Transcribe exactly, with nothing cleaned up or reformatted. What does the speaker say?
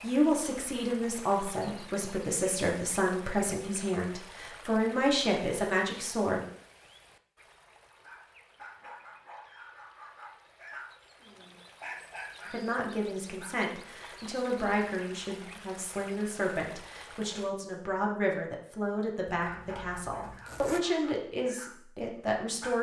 You will succeed in this also, whispered the sister of the sun, pressing his hand, for in my ship is a magic sword. He had not given his consent until the bridegroom should have slain the serpent, which dwelt in a broad river that flowed at the back of the castle. But which end is it that restores